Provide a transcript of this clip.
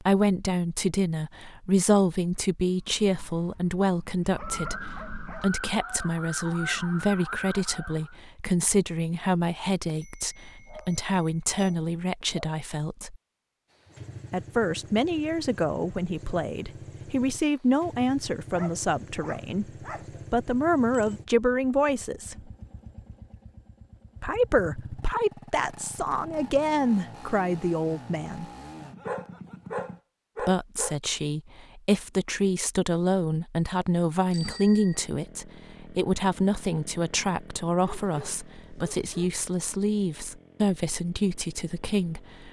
I went down to dinner, resolving to be cheerful and well conducted, and kept my resolution very creditably, considering how my head ached and how internally wretched I felt. At first, many years ago, when he played, he received no answer from the subterrane, but the murmur of gibbering voices. "Piper, pipe that song again!" cried the old man. "But," said she, "if the tree stood alone and had no vine clinging to it, it would have nothing to attract or offer us but its useless leaves, service and duty to the king,